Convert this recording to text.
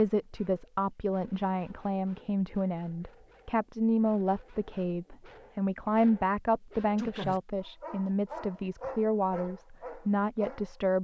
visit to this opulent giant clam came to an end. Captain Nemo left the cave, and we climbed back up the bank of shellfish in the midst of these clear waters, not yet disturbed